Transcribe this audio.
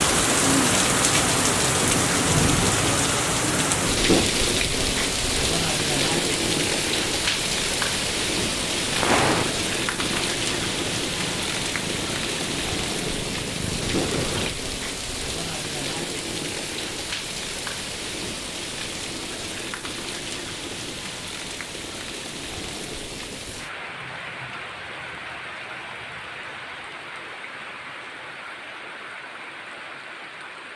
(no speech)